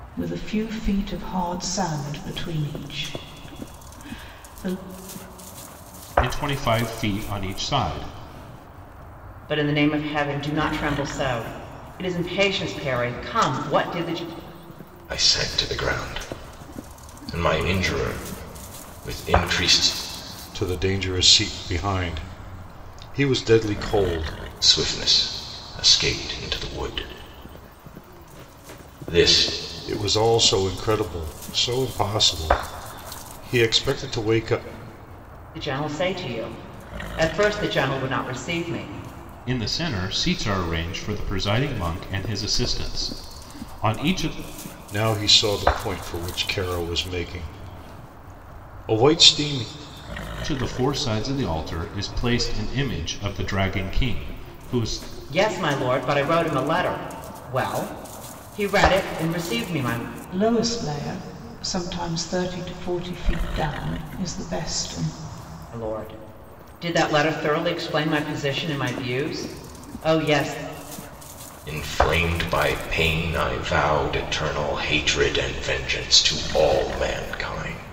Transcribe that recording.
with a few feet of hard sand between each. 25 feet on each side. But in the name of heaven, do not tremble so. It is impatience, Perry. Come, what did the... I sank to the ground, and my injurer, with increased... to the dangerous seat behind. He was deadly cold. Swiftness, escaped into the wood. This... It was all so incredible, so impossible. He expected to wake up... The general say to you. At first the general would not receive me. In the center, seats are arranged for the presiding monk and his assistants. On each of... Now he saw the point for which Kara was making. A white steam... To the four sides of the altar is placed an image of the Dragon King, who's... Yes, my lord, but I wrote him a letter. Well, he read it and received me, my... Lowest layer, sometimes 30 to 40 feet down, is the best. My lord, did that letter thoroughly explain my position and my views? Oh, yes. Inflamed by pain, I vowed eternal hatred and vengeance to all mankind.